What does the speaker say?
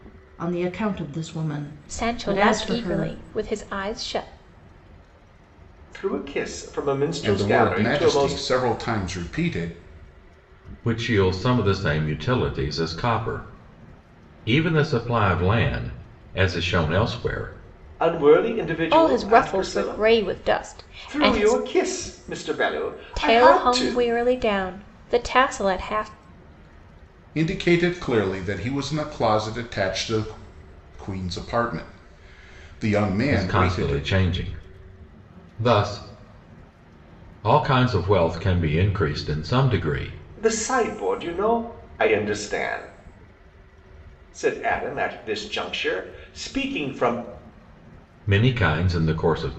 on the account of this woman. Sancho asked eagerly, with his eyes shut. Through a kiss from a minstrel's gallery to a most several times repeated, which yields some of the same utilities as copper. Even the supply of land, as is shown elsewhere. Unworthy individual. All his ruffles were gray with dust. Through your kiss, Mr. Bellew, tail hung wearily down, the tassel at half indicated clearly that he was in a closet attached to the Queen's apartment. The young man is constantly changing. Thus, all kinds of wealth can be increased in some degree. The sideboard, you know, I understand, said Adam at this juncture, speaking from many kinds in the course of